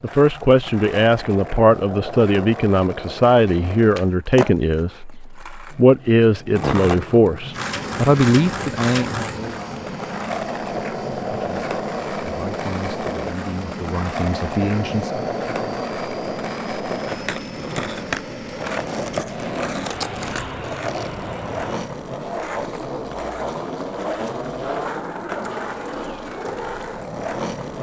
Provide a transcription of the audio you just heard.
The first question to ask in the part of the study of economic society here undertaken is, what is its motive force? What I believe that I the writings of the ancients.